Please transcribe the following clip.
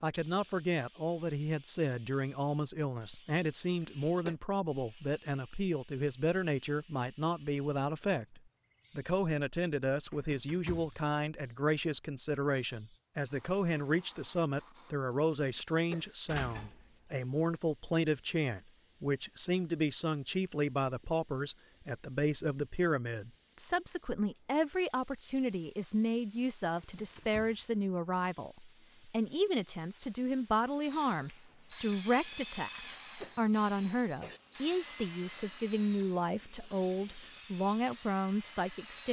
I could not forget all that he had said during Alma's illness, and it seemed more than probable that an appeal to his better nature might not be without effect. The Kohen attended us with his usual kind and gracious consideration. As the Kohen reached the summit, there arose a strange sound, a mournful plaintive chant, which seemed to be sung chiefly by the paupers at the base of the pyramid. Subsequently, every opportunity is made use of to disparage the new arrival, and even attempts to do him bodily harm. Direct attacks are not unheard of. Is the use of giving new life to old, long outgrown psychic